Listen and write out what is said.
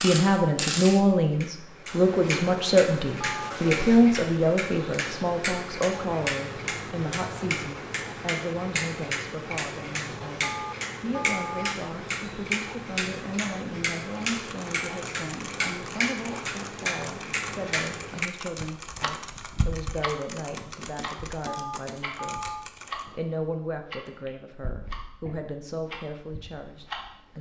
The inhabitants of New Orleans look with as much certainty for the appearance of the yellow fever, small pox, or cholera, in the hot season, as the Londoners guess for fog in the hot weather. Be it like this rock, which produced the thunder and the lightning by hurling stones with its guns, and the thunderbolts that fall, said they of his children's house that was buried at night at the back of the garden by the negroes. And no one wept at the grave of her who had been so carefully cherished, and